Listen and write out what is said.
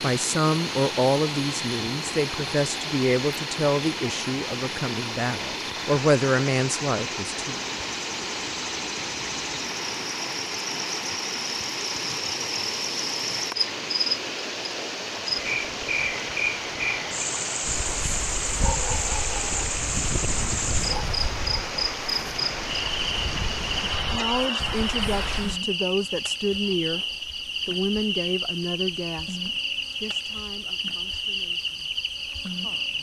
By some or all of these means, they profess to be able to tell the issue of a coming battle, or whether a man's life is too long. Introductions to those that stood near, the women gave another gasp, this time of consternation.